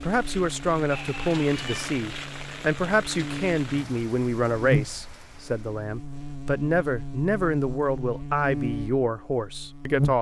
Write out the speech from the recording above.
Perhaps you are strong enough to pull me into the sea, and perhaps you can beat me when we run a race," said the lamb. "But never, never in the world will I be your horse."